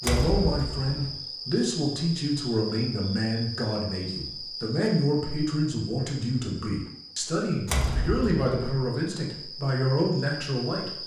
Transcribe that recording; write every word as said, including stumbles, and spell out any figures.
Well, my friend, this will teach you to remain the man God made you, the man your patrons wanted you to be, studying purely by the power of instinct, by your own natural light.